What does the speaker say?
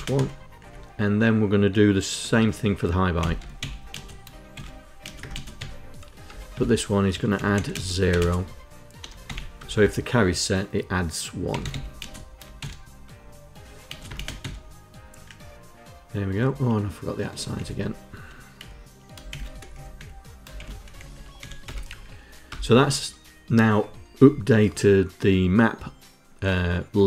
one, and then we're going to do the same thing for the high bite, but this one is going to add 0. So if the carry's set, it adds 1. There we go. Oh, and I forgot the @ signs again. So that's now updated the map